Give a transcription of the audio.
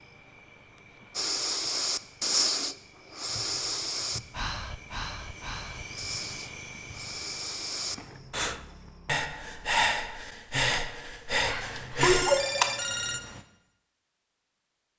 (no speech)